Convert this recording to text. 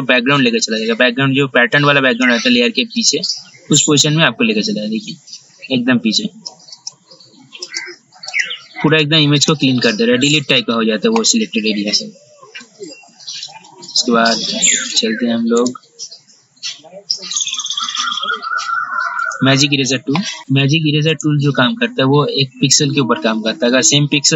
Background लेकर चला जाएगा। बैकग्राउंड जो पैटर्न वाला बैकग्राउंड रहता है लेयर के पीछे, उस पोजीशन में आपको लेकर चला जाएगा। देखिए एकदम पीछे पूरा एकदम इमेज को क्लीन कर दे रहा है, डिलीट टाइप का हो जाता है वो सिलेक्टेड एरिया से। उसके बाद चलते हैं हम लोग magic eraser tool. Magic eraser tool जो काम करता है वो एक पिक्सल के ऊपर काम करता है। अगर सेम पिक्सल